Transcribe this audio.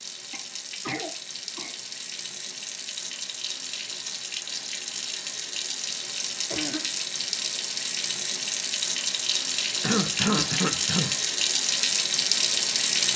(no speech)